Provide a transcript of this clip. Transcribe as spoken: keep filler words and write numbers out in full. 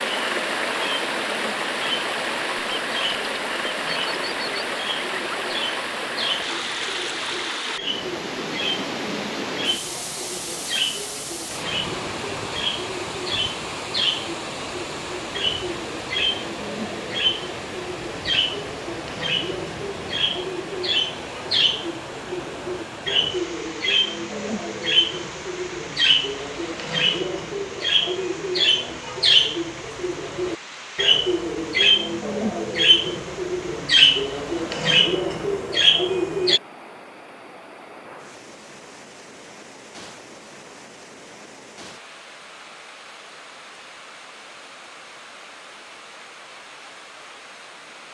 (no speech)